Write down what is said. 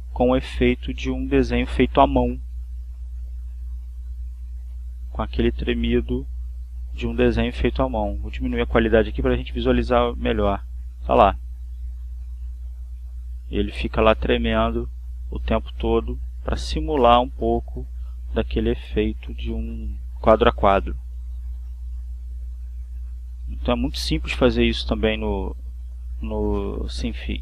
com o efeito de um desenho feito à mão, com aquele tremido de um desenho feito à mão. Vou diminuir a qualidade aqui para a gente visualizar melhor. Tá lá. Ele fica lá tremendo o tempo todo para simular um pouco daquele efeito de um quadro a quadro. Então é muito simples fazer isso também no SimFig.